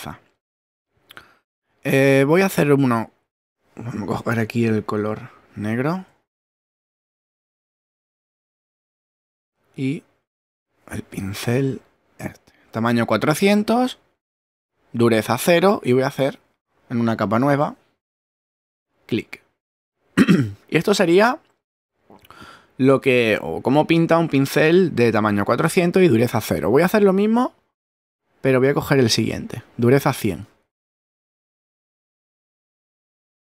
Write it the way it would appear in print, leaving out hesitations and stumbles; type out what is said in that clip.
Voy a hacer uno. Vamos a coger aquí el color negro. Y el pincel este. Tamaño 400. Dureza 0. Y voy a hacer en una capa nueva. Clic. Y esto sería lo que, o cómo pinta un pincel de tamaño 400 y dureza 0. Voy a hacer lo mismo, pero voy a coger el siguiente. Dureza 100.